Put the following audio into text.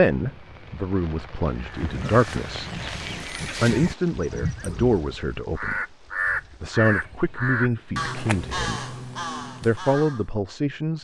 Then, the room was plunged into darkness. An instant later, a door was heard to open. The sound of quick-moving feet came to him. There followed the pulsations